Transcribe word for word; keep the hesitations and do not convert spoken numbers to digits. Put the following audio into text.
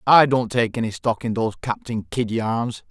I don't take any stock in those Captain Kidd yarns.